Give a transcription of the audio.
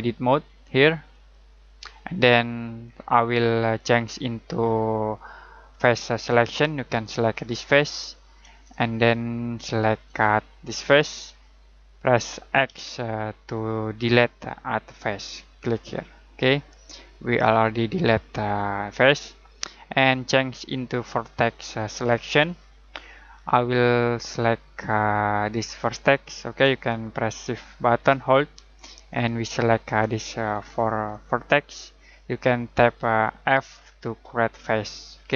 edit mode here, and then I will change into face selection. You can select this face and then select cut this face, press X to delete at face, click here. Okay, we already delete face, and change into vertex selection. I will select this vertex. Okay, you can press shift button, hold, and we select this for vertex. You can tap F to create face. Okay.